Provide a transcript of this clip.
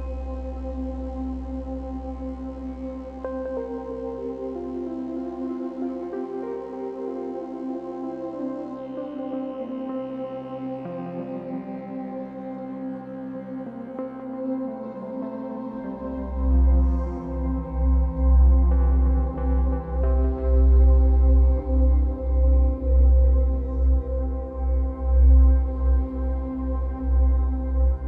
(no speech)